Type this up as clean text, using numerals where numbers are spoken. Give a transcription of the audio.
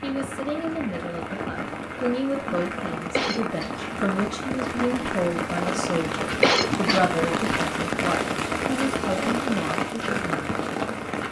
He was sitting in the middle of the hut, clinging with both hands to the bench from which he was being pulled by a soldier to brother a defensive guard, who was helping him on with his knife.